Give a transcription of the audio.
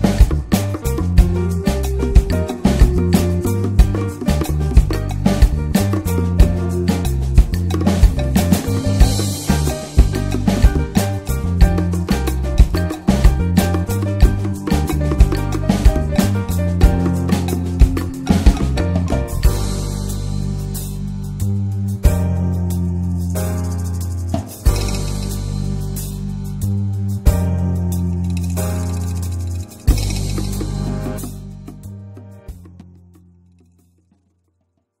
(no speech)